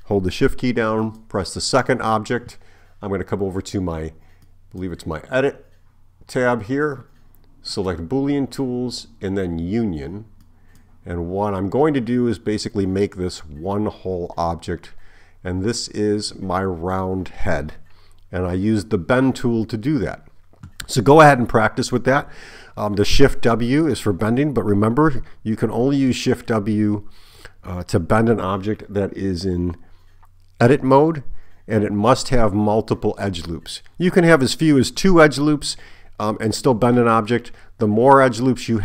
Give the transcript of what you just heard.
hold the Shift key down, press the second object. I'm going to come over to my, I believe it's my Edit tab here, select Boolean Tools, and then Union. And what I'm going to do is basically make this one whole object, and this is my round head. And I used the Bend tool to do that. So go ahead and practice with that. The Shift W is for bending, but remember, you can only use Shift W to bend an object that is in edit mode, and it must have multiple edge loops. You can have as few as 2 edge loops and still bend an object. The more edge loops you